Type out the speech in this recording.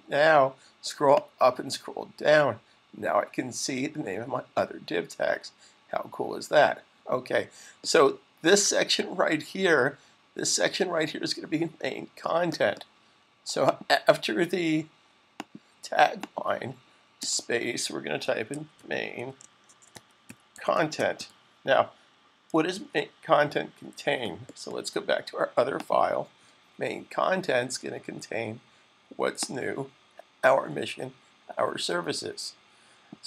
Now scroll up and scroll down. Now I can see the name of my other div tags. How cool is that? Okay, so this section right here is going to be main content. So after the tagline space, we're going to type in main content. Now, what does main content contain? So let's go back to our other file. Main content's going to contain what's new, our mission, our services.